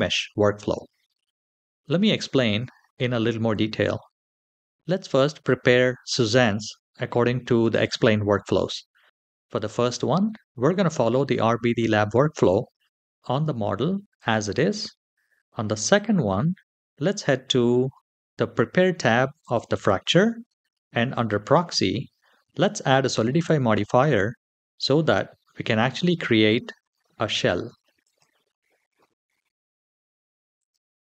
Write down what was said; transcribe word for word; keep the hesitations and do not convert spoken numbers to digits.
TrackMesh workflow. Let me explain in a little more detail. Let's first prepare Suzanne's according to the explained workflows. For the first one, we're going to follow the R B D lab workflow on the model as it is. On the second one, let's head to the Prepare tab of the fracture, and under Proxy, let's add a Solidify modifier so that we can actually create a shell.